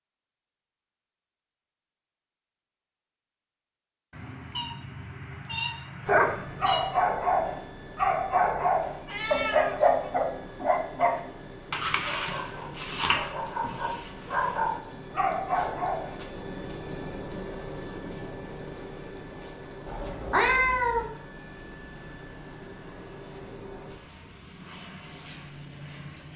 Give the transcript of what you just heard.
(no speech)